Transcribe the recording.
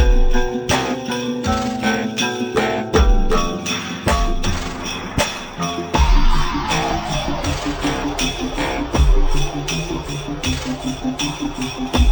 (no speech)